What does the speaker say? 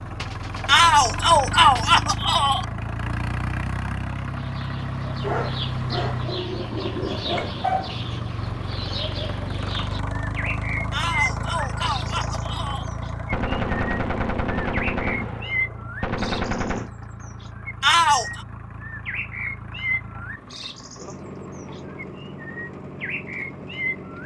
Ow! Ow! Ow! Ow!